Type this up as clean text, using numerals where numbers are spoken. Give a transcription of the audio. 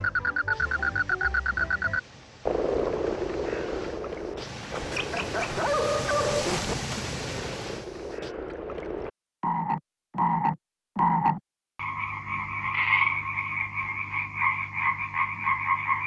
(no speech)